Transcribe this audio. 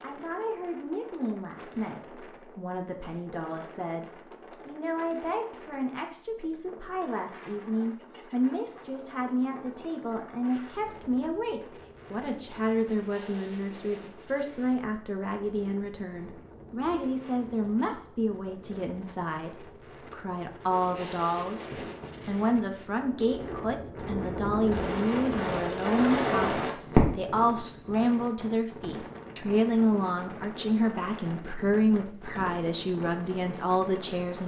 "I thought I heard nibbling last night," one of the penny dolls said. "You know, I begged for an extra piece of pie last evening when Mistress had me at the table, and it kept me awake." What a chatter there was in the nursery the first night after Raggedy Ann returned. "Raggedy says there must be a way to get inside," cried all the dolls. And when the front gate clicked and the dollies knew they were alone in the house, they all scrambled to their feet, trailing along, arching her back and purring with pride as she rubbed against all the chairs and